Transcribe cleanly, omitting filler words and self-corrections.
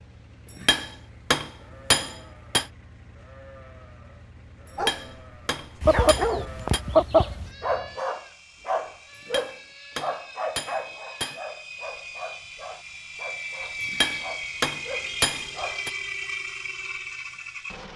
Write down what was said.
(no speech)